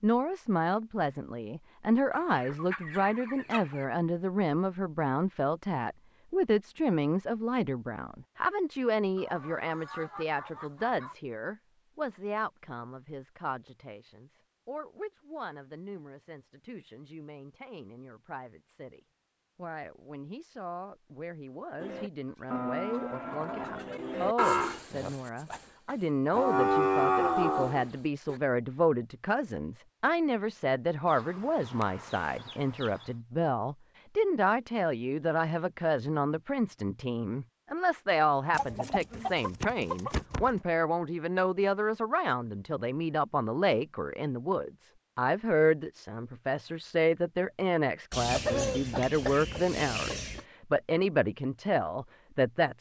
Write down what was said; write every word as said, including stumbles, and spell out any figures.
Nora smiled pleasantly, and her eyes looked brighter than ever under the rim of her brown felt hat, with its trimmings of lighter brown. "Haven't you any of your amateur theatrical duds here?" was the outcome of his cogitations. "Or which one of the numerous institutions you maintain in your private city?" "Why, when he saw where he was, he didn't run away or flunk out." "Oh," said Nora, "I didn't know that you thought that people had to be so very devoted to cousins." "I never said that Harvard was my side," interrupted Belle. "Didn't I tell you that I have a cousin on the Princeton team? Unless they all happen to take the same train, one pair won't even know the other is around until they meet up on the lake or in the woods. I've heard that some professors say that their annex classes do better work than ours, but anybody can tell that that's